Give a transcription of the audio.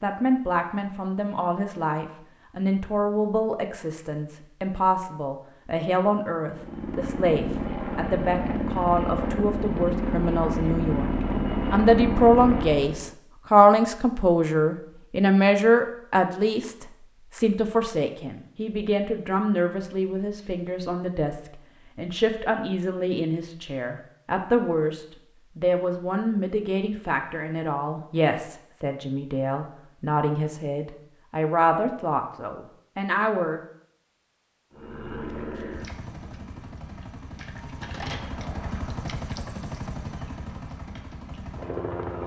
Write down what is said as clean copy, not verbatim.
That meant Blackman from them all his life, an intolerable existence, impossible, a hell on earth, the slave, at the beck and call of two of the worst criminals in New York. Under the prolonged gaze, Carling's composure, in a measure at least, seemed to forsake him. He began to drum nervously with his fingers on the desk, and shift uneasily in his chair. At the worst, there was one mitigating factor in it all. "Yes," said Jimmie Dale, nodding his head, "I rather thought so." An hour